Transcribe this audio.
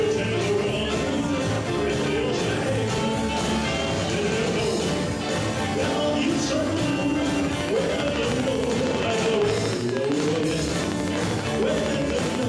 (no speech)